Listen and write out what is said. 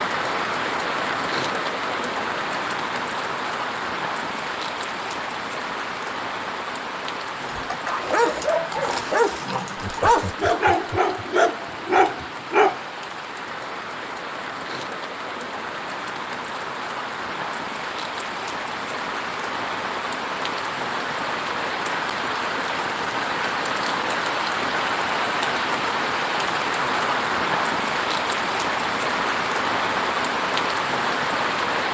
(no speech)